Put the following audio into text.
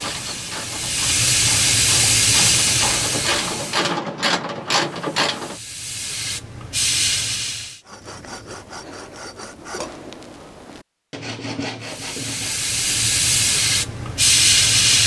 (no speech)